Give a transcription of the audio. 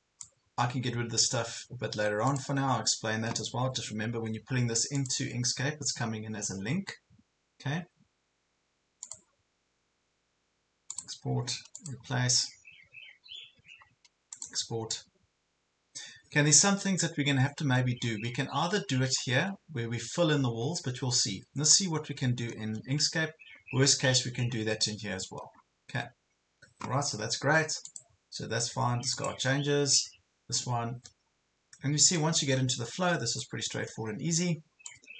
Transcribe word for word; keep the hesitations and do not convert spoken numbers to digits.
I can get rid of the stuff a bit later on. For now, I'll explain that as well. Just remember, when you're putting this into Inkscape, it's coming in as a link. Okay. Export, replace, export. Okay, there's some things that we're going to have to maybe do. We can either do it here, where we fill in the walls, but we'll see. Let's see what we can do in Inkscape. Worst case, we can do that in here as well. Okay. Alright, so that's great. So that's fine. Let's go our changes. This one. And you see, once you get into the flow, this is pretty straightforward and easy.